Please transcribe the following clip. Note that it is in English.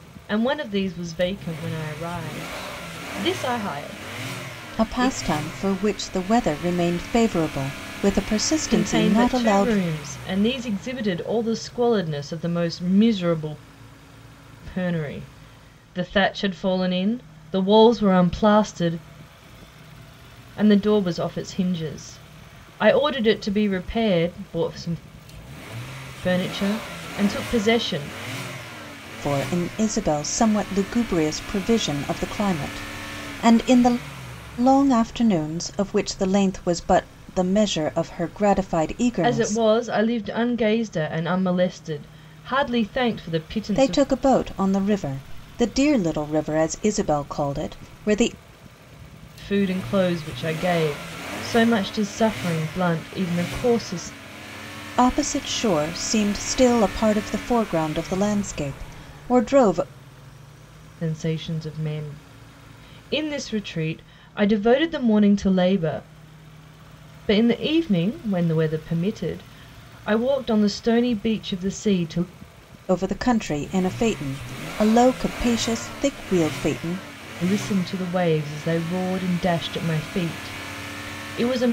and one of these was vacant when I arrived. This I hired. A pastime for which the weather remained favorable, with a persistency not allowed. Rooms, and these exhibited all the squalidness of the most miserable penury. The thatch had fallen in, the walls were unplastered, and the door was off its hinges. I ordered it to be repaired, bought some furniture, and took possession. For in Isabel's somewhat lugubrious provision of the climate, and in the long afternoons, of which the length was but the measure of her gratified eagerness. As it was, I lived ungazed at and unmolested, hardly thanked for the pittance. They took a boat on the river, the dear little river as Isabel called it, where the food and clothes which I gave, so much does suffering blunt even the coarsest. Opposite shore seemed still a part of the foreground of the landscape, or drove sensations of men. In this retreat I devoted the morning to labour, but in the evening, when the weather permitted, I walked on the stony beach of the sea to over the country in a phaeton, a low, capacious, thick-wheeled phaeton, and listened to the waves as they roared and dashed at my feet. It was a